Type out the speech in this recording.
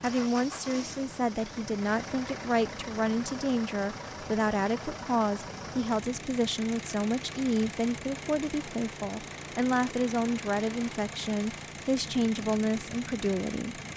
having once seriously said that he did not think it right to run into danger without adequate cause, he held his position with so much ease that he could afford to be playful, and laugh at his own dread of infection, his changeableness and credulity.